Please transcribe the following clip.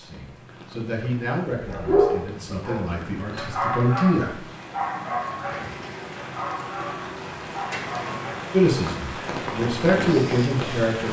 so that he now recognized in it something like the artistic idea. Criticism. In respect to a given character